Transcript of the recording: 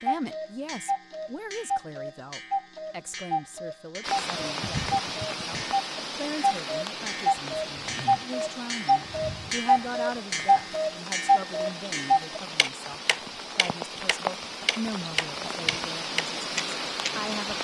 Damn it, yes. Where is Clary, though? Exclaimed Sir Philip suddenly. Clarence Hervey, after some was drowning. He had got out of his death and had struggled in vain to recover himself. Cried Mr. Percival. No more will I say. I have a